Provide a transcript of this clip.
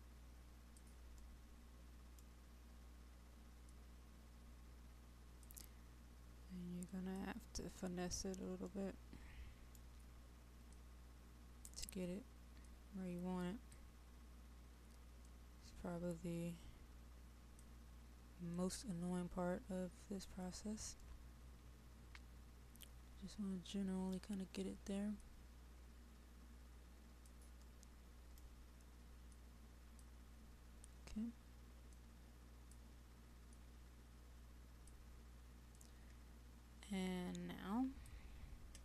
And you're gonna have to finesse it a little bit to get it where you want it. It's probably the most annoying part of this process. Just want to generally kind of get it there. Okay. And now